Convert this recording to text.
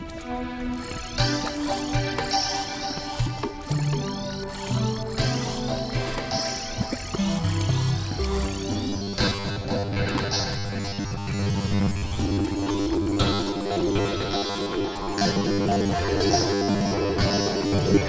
(no speech)